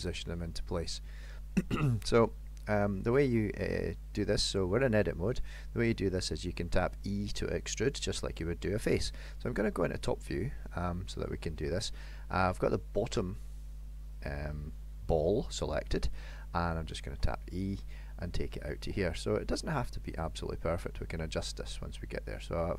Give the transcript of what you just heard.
position them into place. So the way you do this, so we're in edit mode, the way you do this is you can tap E to extrude, just like you would do a face. So I'm going to go into top view so that we can do this. I've got the bottom ball selected, and I'm just going to tap E and take it out to here. So it doesn't have to be absolutely perfect, we can adjust this once we get there. So